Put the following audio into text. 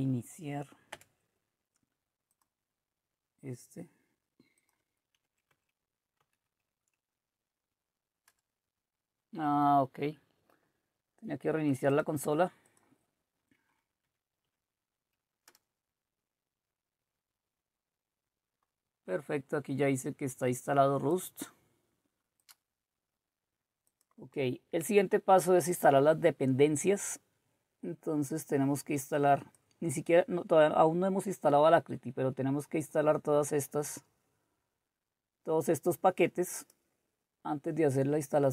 iniciar ok, tenía que reiniciar la consola. Perfecto, aquí ya dice que está instalado Rust. Ok, el siguiente paso es instalar las dependencias. Entonces tenemos que instalar, aún no hemos instalado Alacritty, pero tenemos que instalar todos estos paquetes antes de hacer la instalación.